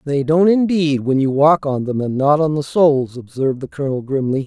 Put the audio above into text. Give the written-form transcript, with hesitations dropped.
"They don't indeed when you walk on them and not on the soles," observed the colonel grimly.